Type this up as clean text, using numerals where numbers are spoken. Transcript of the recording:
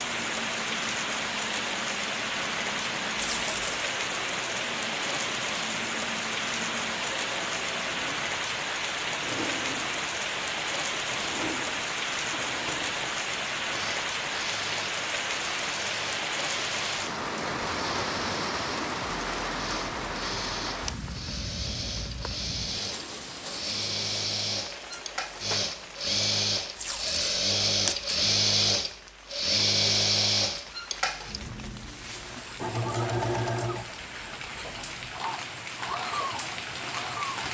(no speech)